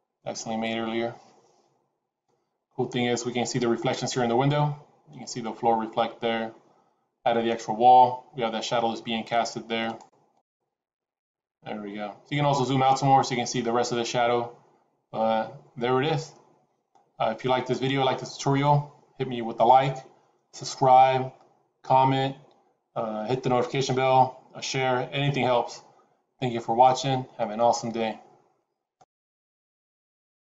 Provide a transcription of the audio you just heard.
accidentally made earlier. Cool thing is we can see the reflections here in the window. You can see the floor reflect there out of the actual wall. We have that shadow that's being casted there. There we go. So you can also zoom out some more so you can see the rest of the shadow. There it is. If you like this video, like this tutorial, hit me with a like, subscribe, comment, hit the notification bell, a share, anything helps. Thank you for watching. Have an awesome day.